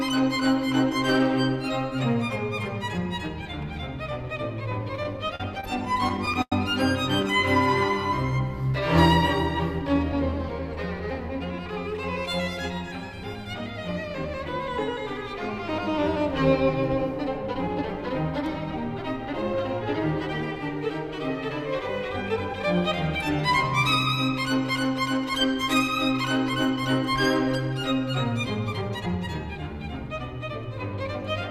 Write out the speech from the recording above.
(no speech)